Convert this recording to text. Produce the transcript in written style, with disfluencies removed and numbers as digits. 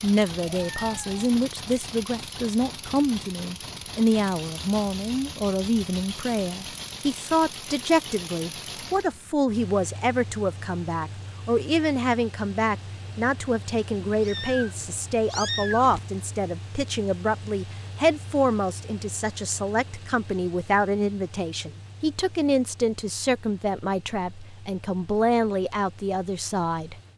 Never a day passes in which this regret does not come to me, in the hour of morning or of evening prayer." He thought dejectedly what a fool he was ever to have come back, or even having come back, not to have taken greater pains to stay up aloft instead of pitching abruptly head foremost into such a select company without an invitation. He took an instant to circumvent my trap and come blandly out the other side.